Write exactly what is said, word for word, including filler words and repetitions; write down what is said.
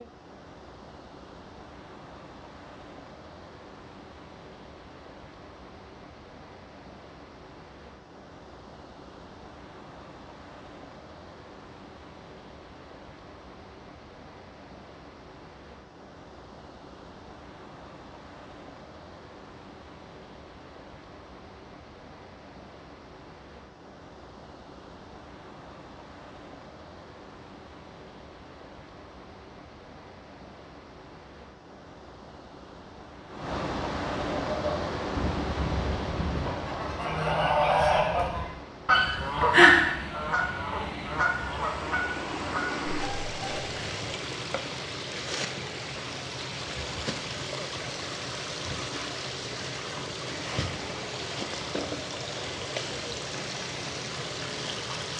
(no speech)